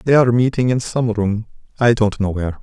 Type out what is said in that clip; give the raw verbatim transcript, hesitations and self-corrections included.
They are meeting in some room. I don't know where.